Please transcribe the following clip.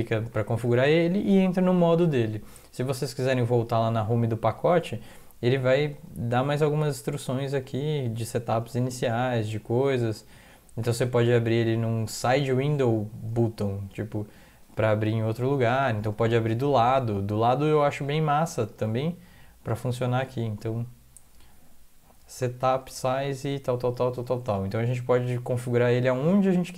clica para configurar ele e entra no modo dele. Se vocês quiserem voltar lá na home do pacote, ele vai dar mais algumas instruções aqui de setups iniciais, de coisas. Então você pode abrir ele num side window button, tipo, para abrir em outro lugar. Então pode abrir do lado. Do lado eu acho bem massa também para funcionar aqui. Então setup, size e tal. Então a gente pode configurar ele aonde a gente quiser.